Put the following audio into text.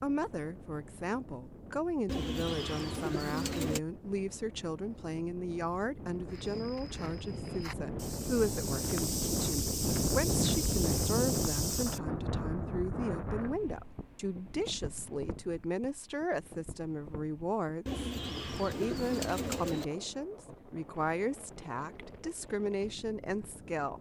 A mother, for example, going into the village on a summer afternoon, leaves her children playing in the yard under the general charge of Susan, who is at work in the kitchen, whence she can observe them from time to time through the open window, judiciously to administer a system of rewards, or even of commendations, requires tact, discrimination, and skill.